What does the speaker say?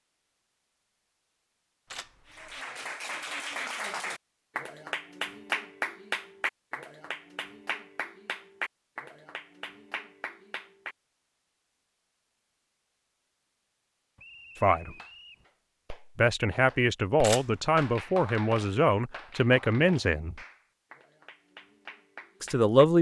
Fine. Best and happiest of all, the time before him was his own to make amends in. To the lovely